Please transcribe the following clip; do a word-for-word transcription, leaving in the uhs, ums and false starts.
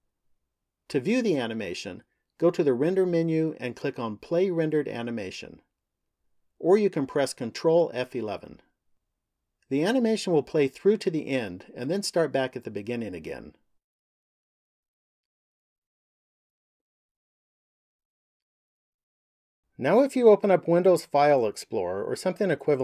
To view the animation, go to the Render menu and click on Play Rendered Animation. Or you can press control F eleven. The animation will play through to the end and then start back at the beginning again. Now if you open up Windows File Explorer or something equivalent